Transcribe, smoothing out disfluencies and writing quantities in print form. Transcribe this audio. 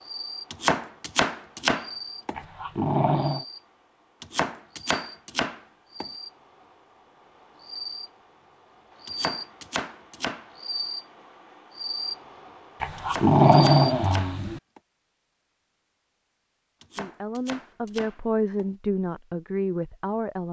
The elements of their poison do not agree with our elements.